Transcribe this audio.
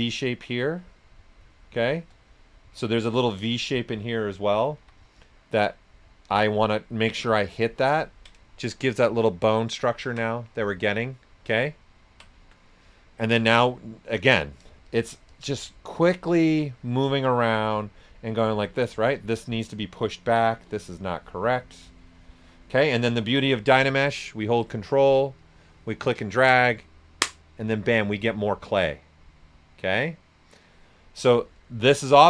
V shape here. Okay, so there's a little V shape in here as well that I want to make sure I hit that. Just gives that little bone structure now that we're getting. Okay, and then now again, it's just quickly moving around and going like this, right? This needs to be pushed back. This is not correct. Okay, and then the beauty of Dynamesh, we hold control, we click and drag, and then bam, we get more clay. Okay, so this is obvious.